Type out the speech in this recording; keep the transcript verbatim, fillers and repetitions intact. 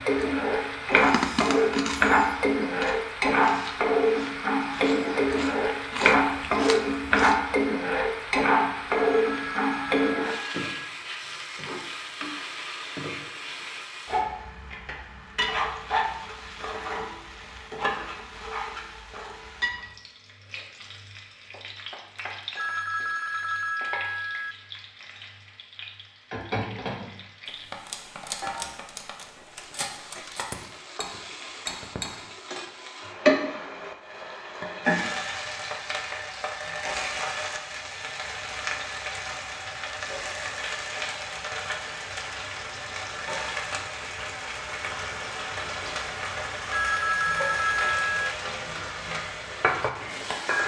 (no speech)